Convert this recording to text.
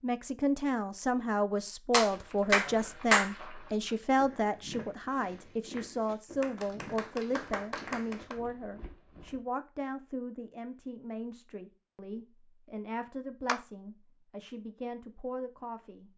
Mexican Town somehow was spoiled for her just then, and she felt that she would hide if she saw Silvio or Felipe coming toward her. She walked down through the empty main street, and after the blessing, as she began to pour the coffee,